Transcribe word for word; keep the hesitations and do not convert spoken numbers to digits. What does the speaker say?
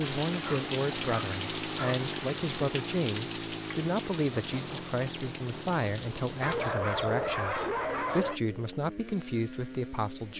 one of his Lord's brethren, and, like his brother James, did not believe that Jesus Christ was the Messiah until after the resurrection. This Jude must not be confused with the Apostle